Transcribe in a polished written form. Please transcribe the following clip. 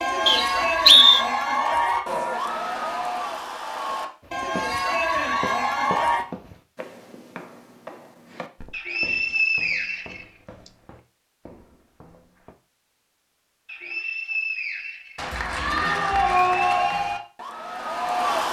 (no speech)